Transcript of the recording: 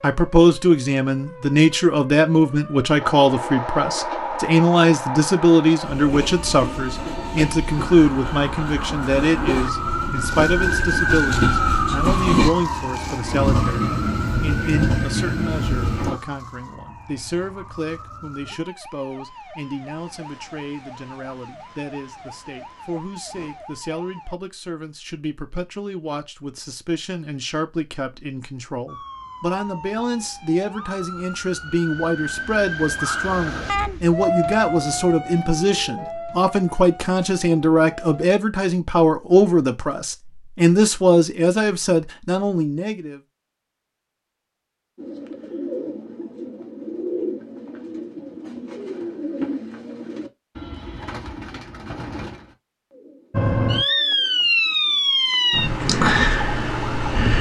I propose to examine the nature of that movement which I call the Free Press, to analyze the disabilities under which it suffers, and to conclude with my conviction that it is, in spite of its disabilities, not only a growing force but a salutary one, and in a certain measure a conquering one. They serve a clique whom they should expose and denounce and betray the generality, that is, the state, for whose sake the salaried public servants should be perpetually watched with suspicion and sharply kept in control. But on the balance, the advertising interest being wider spread was the stronger, and what you got was a sort of imposition, often quite conscious and direct, of advertising power over the press. And this was, as I have said, not only negative,